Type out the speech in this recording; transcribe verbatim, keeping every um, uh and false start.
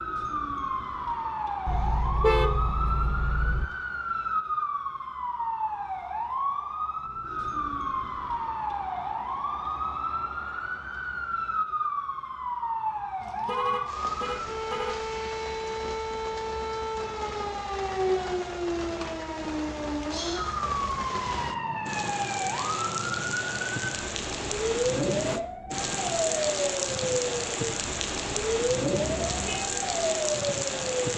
(no speech)